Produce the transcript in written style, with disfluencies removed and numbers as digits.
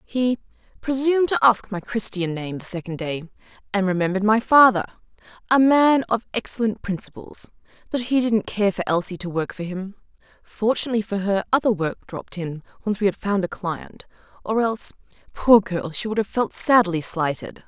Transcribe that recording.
He presumed to ask my Christian name the second day, and remembered my father, a man of excellent principles, but he didn't care for Elsie to work for him. Fortunately for her, other work dropped in once we had found a client, or else, poor girl, she would have felt sadly slighted.